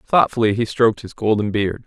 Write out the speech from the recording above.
Thoughtfully he stroked his golden beard.